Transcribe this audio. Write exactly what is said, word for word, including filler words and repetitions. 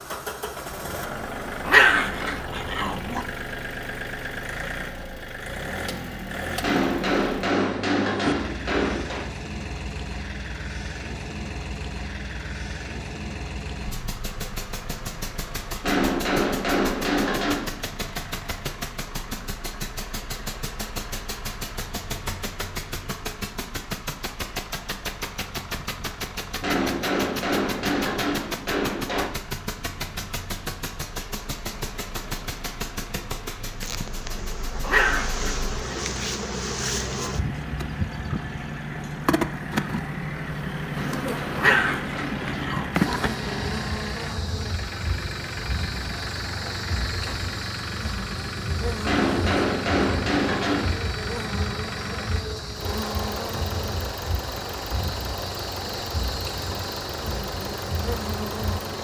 (no speech)